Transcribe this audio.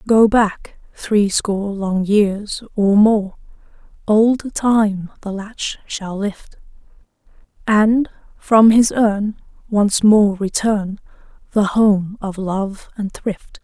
Go back 80 long years or more, old Time the latch shall lift, and from his urn once more return the home of love and thrift.